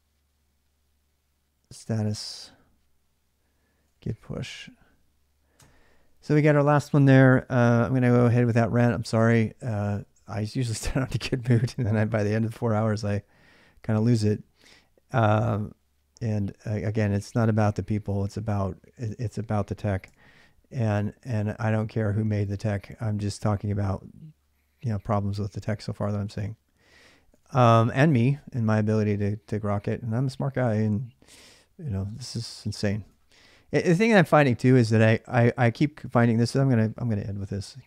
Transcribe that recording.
status git push. So we got our last one there. I'm going to go ahead without rent. I'm sorry. I usually start on the good mood, and then by the end of 4 hours, I kind of lose it. And again, it's not about the people. It's about the tech, and I don't care who made the tech. I'm just talking about, you know, problems with the tech so far that I'm seeing, and me and my ability to grok it. And I'm a smart guy, and you know, this is insane. The thing that I'm finding too is that I keep finding this. I'm gonna end with this.